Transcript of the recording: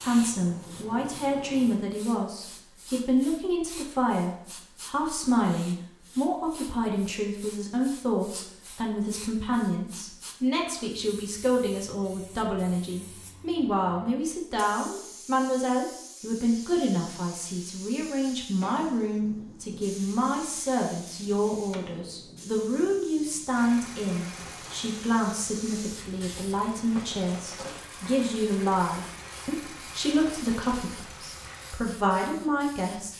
Handsome, white-haired dreamer that he was, he'd been looking into the fire, half smiling, more occupied in truth with his own thoughts than with his companions. Next week she'll be scolding us all with double energy. Meanwhile, may we sit down? Mademoiselle, you have been good enough, I see, to rearrange my room to give my servants your orders. The room you stand in, she glanced significantly at the light in the chairs, gives you a lie. She looked at the coffee cups. Provided my guests